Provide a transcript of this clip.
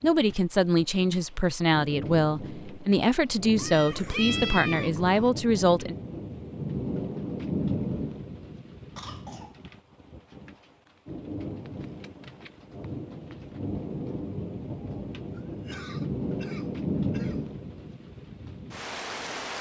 Nobody can suddenly change his personality at will, and the effort to do so to please the partner is liable to result in